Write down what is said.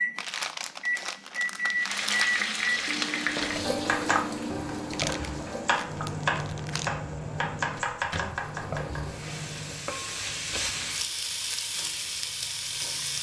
(no speech)